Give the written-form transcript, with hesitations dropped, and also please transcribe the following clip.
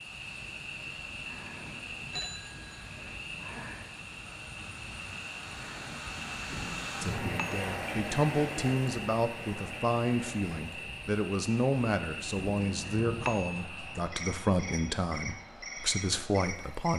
It's a big day. We tumbled teams about with a fine feeling that it was no matter so long as their column got to the front in time. Of his flight upon